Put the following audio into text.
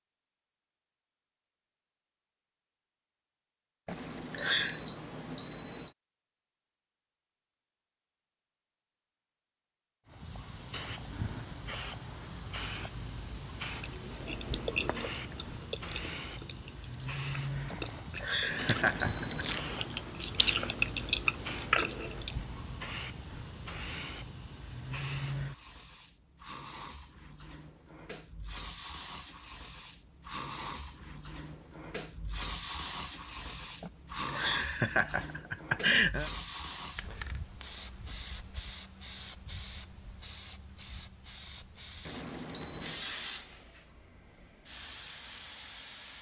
(no speech)